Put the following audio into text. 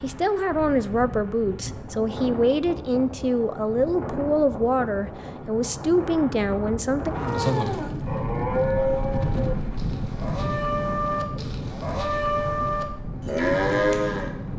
He still had on his rubber boots, so he waded into a little pool of water and was stooping down when something...